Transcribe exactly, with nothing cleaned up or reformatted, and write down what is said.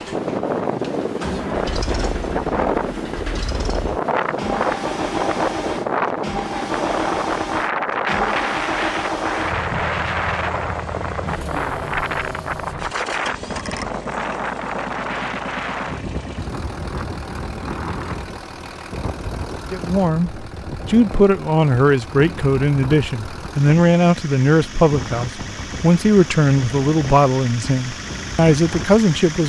Warm, Jude put on her his greatcoat in addition, and then ran out to the nearest public house, whence he returned with a little bottle in his hand. As if the cousin ship was